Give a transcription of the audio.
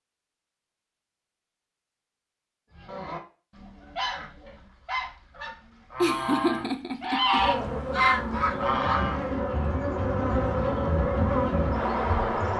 (no speech)